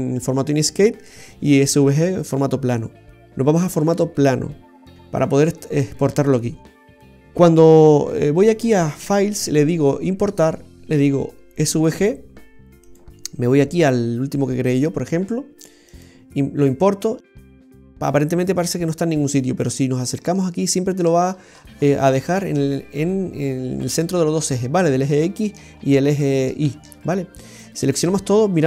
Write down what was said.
en formato Inkscape y SVG formato plano. Nos vamos a formato plano para poder exportarlo aquí. Cuando voy aquí a Files, le digo importar, le digo SVG, me voy aquí al último que creé yo, por ejemplo, y lo importo. Aparentemente parece que no está en ningún sitio, pero si nos acercamos aquí siempre te lo va a dejar en el centro de los dos ejes, ¿vale? Del eje X y el eje Y, ¿vale? Seleccionamos todo, miramos